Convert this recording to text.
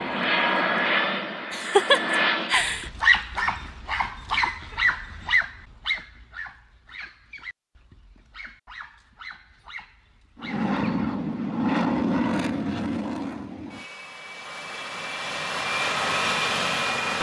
(no speech)